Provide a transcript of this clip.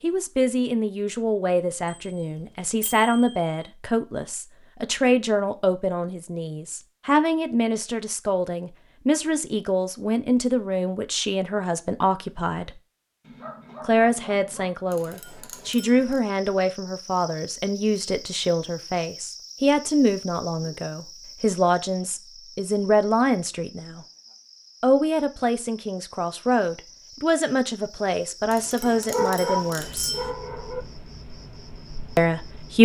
He was busy in the usual way this afternoon as he sat on the bed, coatless, a trade journal open on his knees. Having administered a scolding, Mrs. Eagles went into the room which she and her husband occupied. Clara's head sank lower. She drew her hand away from her father's and used it to shield her face. He had to move not long ago. His lodgings is in Red Lion Street now. Oh, we had a place in King's Cross Road. It wasn't much of a place, but I suppose it might have been worse. Clara,